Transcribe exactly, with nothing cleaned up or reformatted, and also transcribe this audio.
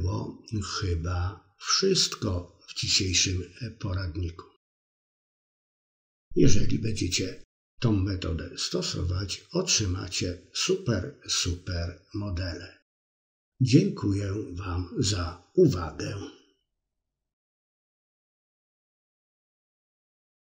było chyba wszystko w dzisiejszym poradniku. Jeżeli będziecie tą metodę stosować, otrzymacie super, super modele. Dziękuję Wam za uwagę.